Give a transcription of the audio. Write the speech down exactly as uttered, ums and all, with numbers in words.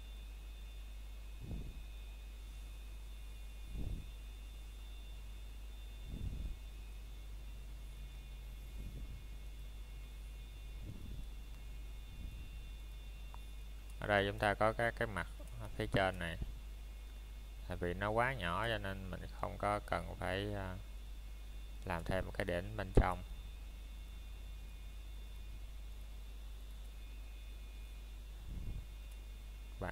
Ở đây chúng ta có cái cái mặt phía trên này, tại vì nó quá nhỏ cho nên mình không có cần phải làm thêm một cái đỉnh bên trong.